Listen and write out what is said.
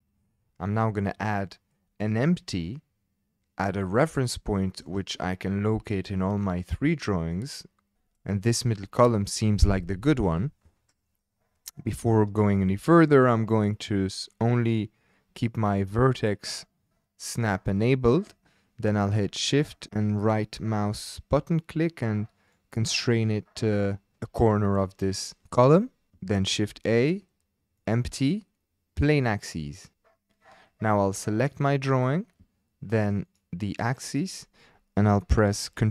I'm now going to add an empty at a reference point which I can locate in all my 3 drawings, and this middle column seems like the good one. Before going any further, I'm going to only keep my vertex snap enabled. Then I'll hit Shift and right mouse button click and constrain it to a corner of this column. Then Shift A, empty, plane axes. Now I'll select my drawing, then the axis, and I'll press Ctrl